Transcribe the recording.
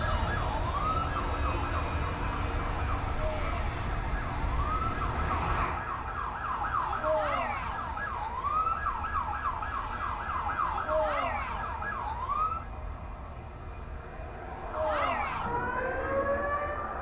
(no speech)